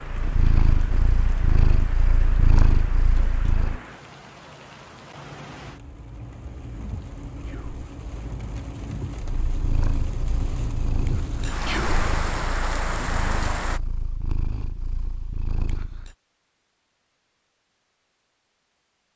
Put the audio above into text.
(no speech)